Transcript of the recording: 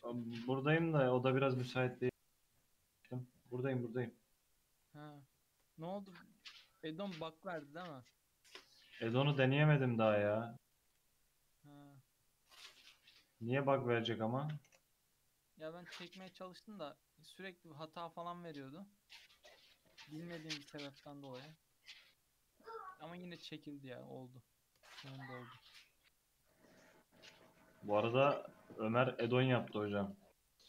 Buradayım da o da biraz müsait değil. Buradayım. Ha. Ne oldu? Edon bug verdi değil mi? Edon'u deneyemedim daha ya. Ha. Niye bug verecek ama? Ya ben çekmeye çalıştım da sürekli hata falan veriyordu. Bilmediğim bir sebepten dolayı. Ama yine çekildi ya, oldu. Sonunda oldu. Bu arada Ömer Edon yaptı hocam.